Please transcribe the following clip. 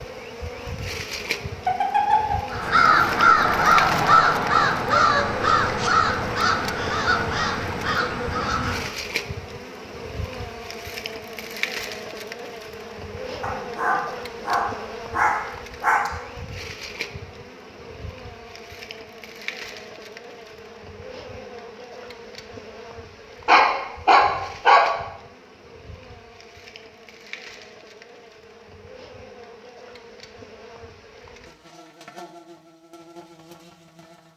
(no speech)